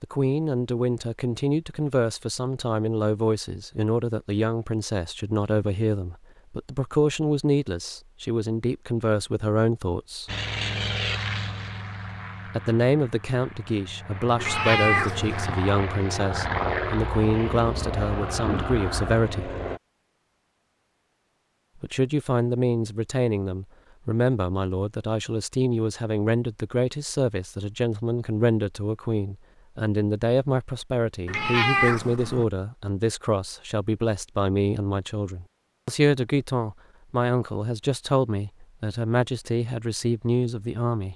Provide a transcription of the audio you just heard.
The Queen and De Winter continued to converse for some time in low voices, in order that the young princess should not overhear them, but the precaution was needless. She was in deep converse with her own thoughts. At the name of the Count de Guiche, a blush spread over the cheeks of the young princess, and the Queen glanced at her with some degree of severity. "But should you find the means of retaining them, remember, my lord, that I shall esteem you as having rendered the greatest service that a gentleman can render to a queen, and in the day of my prosperity, he who brings me this order and this cross shall be blessed by me and my children. Monsieur de Guiton, my uncle, has just told me that Her Majesty had received news of the army,